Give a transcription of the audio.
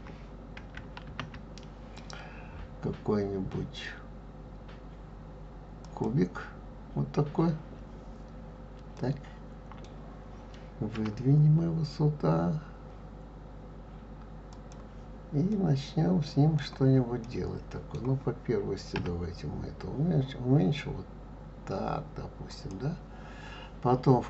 какой-нибудь кубик, вот такой. Так, выдвинем его сюда и начнем с ним что-нибудь делать такое. Ну, по первости давайте мы это уменьшим вот так, допустим, да. Потом в